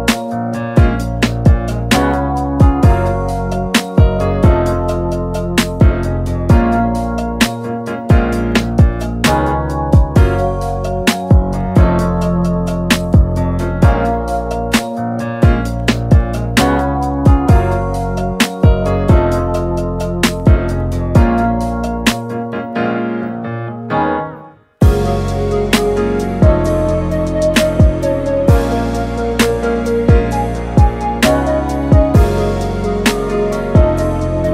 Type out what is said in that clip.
(no speech)